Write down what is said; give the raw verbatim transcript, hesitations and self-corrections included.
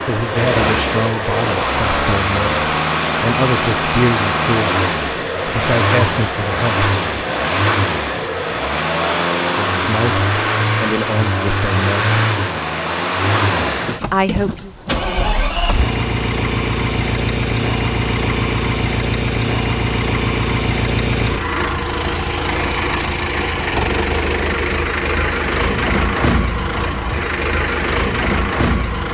So his dad has a strong body that's building up, and others with beard and sword. This guy's asking for their help. Mouth and in arms with them now. I hope you...